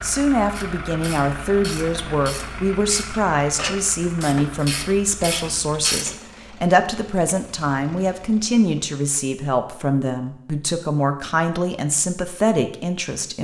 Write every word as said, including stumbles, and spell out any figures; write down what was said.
Soon after beginning our third year's work, we were surprised to receive money from three special sources, and up to the present time we have continued to receive help from them, who took a more kindly and sympathetic interest in